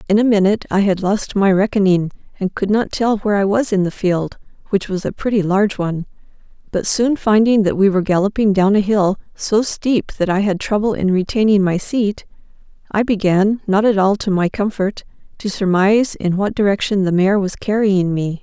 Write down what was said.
In a minute I had lost my reckoning, and could not tell where I was in the field, which was a pretty large one. But soon finding that we were galloping down a hill so steep that I had trouble in retaining my seat, I began, not at all to my comfort, to surmise in what direction the mare was carrying me.